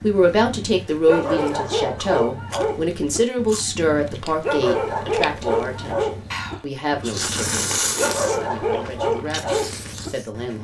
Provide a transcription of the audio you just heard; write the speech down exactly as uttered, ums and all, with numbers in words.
We were about to take the road leading to the chateau when a considerable stir at the park gate attracted our attention. We have no chickens, said the landlord.